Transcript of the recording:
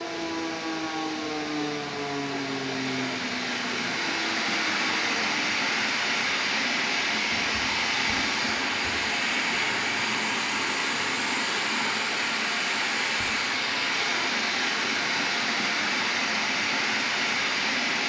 (no speech)